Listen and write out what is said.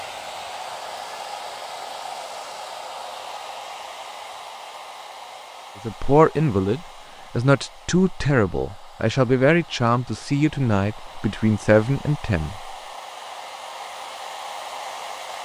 The poor invalid is not too terrible. I shall be very charmed to see you tonight between 7 and 10.